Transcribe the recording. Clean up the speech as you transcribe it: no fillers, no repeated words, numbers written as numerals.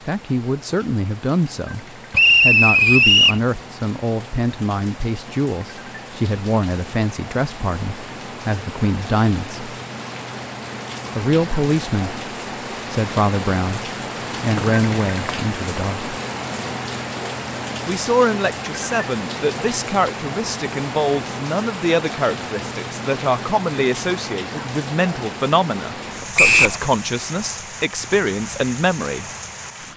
In fact, he would certainly have done so, had not Ruby unearthed some old pantomime paste jewels she had worn at a fancy dress party, as the Queen of Diamonds. "A real policeman," said Father Brown, and ran away into the dark. We saw in Lecture 7 that this characteristic involves none of the other characteristics that are commonly associated with mental phenomena, such as consciousness, experience, and memory.